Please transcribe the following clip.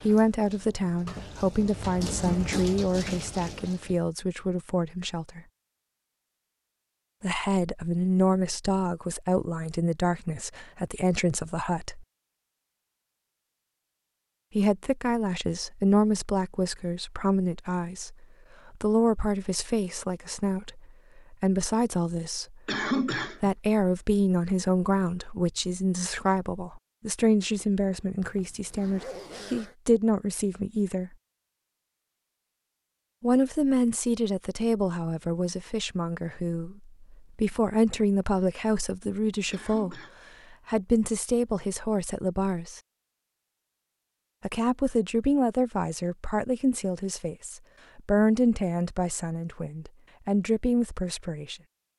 He went out of the town, hoping to find some tree or haystack in the fields which would afford him shelter. The head of an enormous dog was outlined in the darkness at the entrance of the hut. He had thick eyelashes, enormous black whiskers, prominent eyes, the lower part of his face like a snout, and besides all this, that air of being on his own ground, which is indescribable. The stranger's embarrassment increased. He stammered, "He did not receive me either." One of the men seated at the table, however, was a fishmonger who, before entering the public house of the Rue de Chaffaut, had been to stable his horse at Le Bar's. A cap with a drooping leather visor partly concealed his face, burned and tanned by sun and wind, and dripping with perspiration.